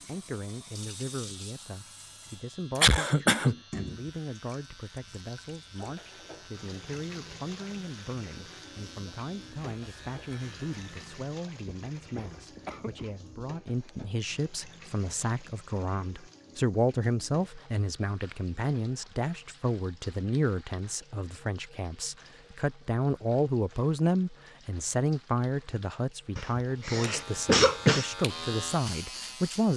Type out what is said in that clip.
Anchoring in the river Lieta, he disembarked his troops and, leaving a guard to protect the vessels, marched to the interior, plundering and burning, and from time to time dispatching his booty to swell the immense mass which he had brought in his ships from the sack of Corand. Sir Walter himself and his mounted companions dashed forward to the nearer tents of the French camps, cut down all who opposed them, and setting fire to the huts retired towards the sea, with a stroke to the side, which was